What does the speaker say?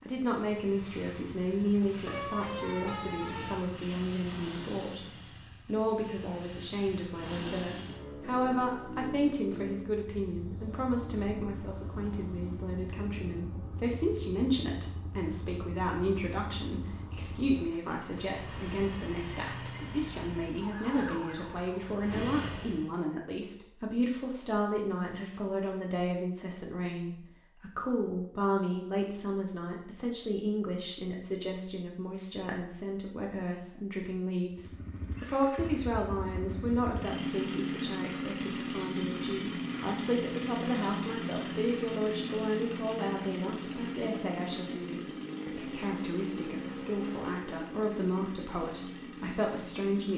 I did not make a mystery of his name merely to excite curiosity, as some of the young gentlemen thought, nor because I was ashamed of my own birth. However, I thanked him for his good opinion, and promised to make myself acquainted with his learned countryman; though since you mention it, and speak without an introduction, excuse me if I suggest, against the next act, that this young lady has never been at a play before in her life, in London at least." A beautiful starlit night had followed on the day of incessant rain. A cool, balmy, late summer's night, essentially English in its suggestion of moisture and scent of wet earth and dripping leaves. The frogs of Israel Lyons were not of that species which I expected to find in the dew. "I sleep at the top of the house myself, but if your lordship will only call loudly enough, I dare say I shall hear you." Characteristic of the skilful actor, or of the master poet, I felt a strange